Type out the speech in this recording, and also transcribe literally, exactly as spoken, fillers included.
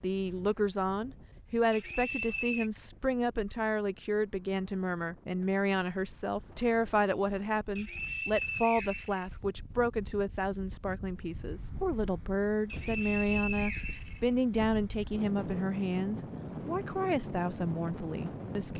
The lookers-on, who had expected to see him spring up entirely cured, began to murmur, and Mariana herself, terrified at what had happened, let fall the flask, which broke into a thousand sparkling pieces. "Poor little bird," said Mariana, bending down and taking him up in her hands, "why criest thou so mournfully?"